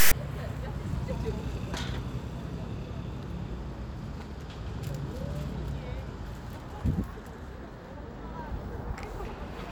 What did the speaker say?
(no speech)